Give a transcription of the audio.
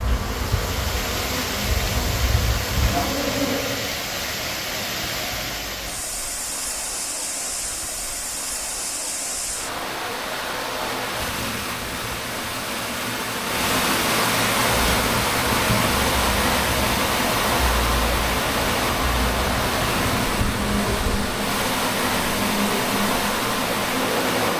(no speech)